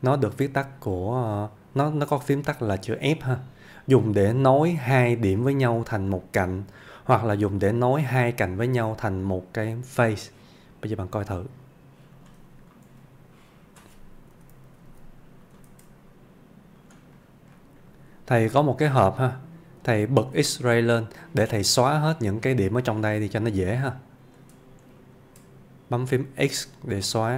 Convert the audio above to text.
Nó được viết tắt của nó có phím tắt là chữ F ha. Dùng để nối hai điểm với nhau thành một cạnh, hoặc là dùng để nối hai cạnh với nhau thành một cái face. Bây giờ bạn coi thử. Thầy có một cái hộp ha. Thầy bật X-ray lên để thầy xóa hết những cái điểm ở trong đây thì cho nó dễ ha. Bấm phím X để xóa.